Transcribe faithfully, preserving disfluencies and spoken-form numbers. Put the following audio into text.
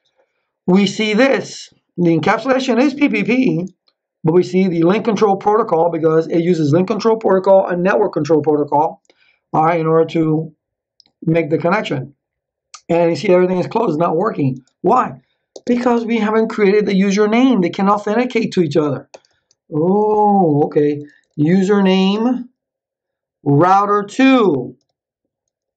we see this. The encapsulation is P P P, but we see the link control protocol because it uses link control protocol and network control protocol, all right, in order to make the connection. And you see everything is closed, not working. Why? Because we haven't created the username. They can authenticate to each other. Oh, okay. Username router two.